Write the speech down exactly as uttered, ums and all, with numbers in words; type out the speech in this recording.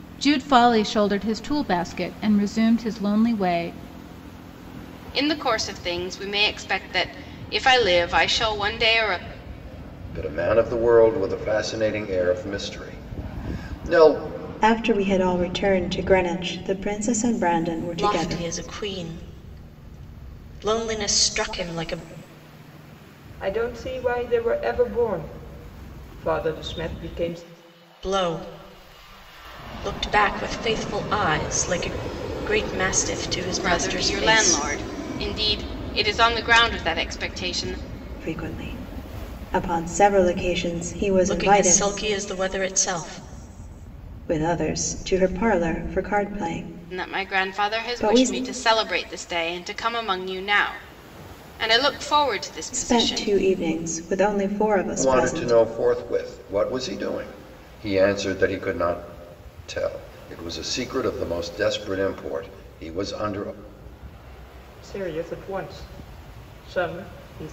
Jude Fawley shouldered his tool basket and resumed his lonely way. In the course of things, we may expect that, if I live, I shall one day or a... But a man of the world with a fascinating air of mystery. No. After we had all returned to Greenwich, the princess and Brandon were together. Lofty as a queen. Loneliness struck him like a... I don't see why they were ever born. Father De Smet became... Blow. Looked back with faithful eyes, like a great mastiff to his Brother, master's your face. Landlord. Indeed, it is on the ground of that expectation. Frequently. Upon several occasions, he was Looking invited... Looking as sulky as the weather itself. With others, to her parlor for card playing. And that my grandfather has but wished we... me to celebrate this day and to come among you now. And I look forward to this position. Spent two evenings with only four of us wanted present. to know forthwith, what was he doing? He answered that he could not tell. It was a secret of the most desperate import. He was under... Serious at once. Some